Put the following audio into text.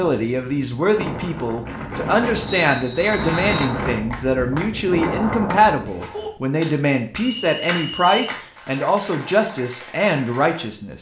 of these worthy people to understand that they are demanding things that are mutually incompatible when they demand peace at any price and also justice and righteousness.